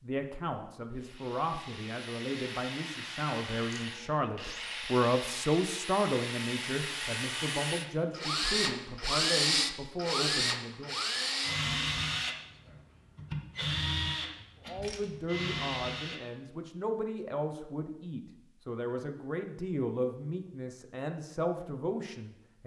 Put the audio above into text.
The accounts of his ferocity as related by Mrs. Sowerberry and Charlotte were of so startling a nature that Mr. Bumble judged it prudent to parley before opening the door. All the dirty odds and ends which nobody else would eat, so there was a great deal of meekness and self-devotion